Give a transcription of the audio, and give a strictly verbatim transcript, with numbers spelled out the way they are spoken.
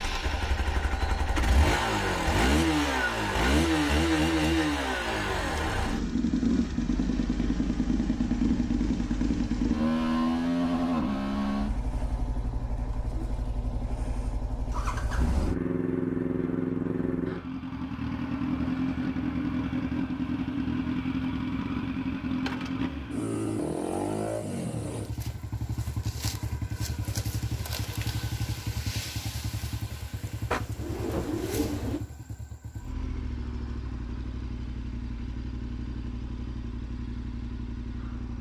(no speech)